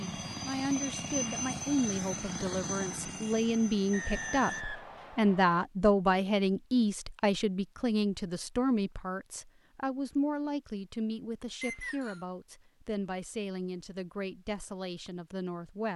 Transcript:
I understood that my only hope of deliverance lay in being picked up, and that, though by heading east I should be clinging to the stormy parts, I was more likely to meet with a ship hereabouts than by sailing into the great desolation of the northwest.